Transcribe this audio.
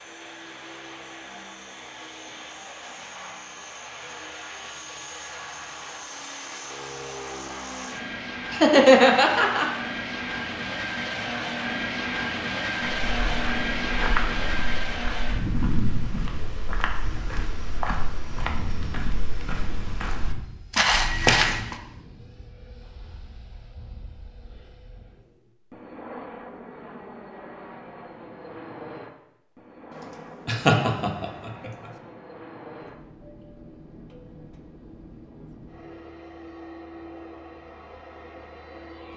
(no speech)